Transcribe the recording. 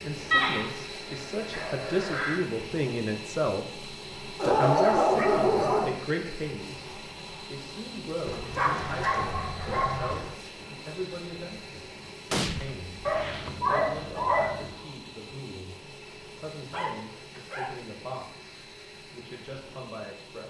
And sadness is such a disagreeable thing in itself that unless seen at great pains, they soon grow to be isolated to themselves and everybody about them. Pain, the key to the room, Cousin Helen is taken in the box, which had just come by express.